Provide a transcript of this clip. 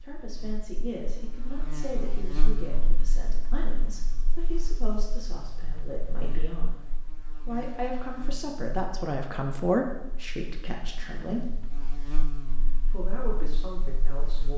Sharp as fancy is, he could not say that he was regaled with the scent of onions, but he supposed the saucepan lid might be on. "Why, I have come for supper, that's what I have come for!" shrieked Ketch, trembling. "That would be something else more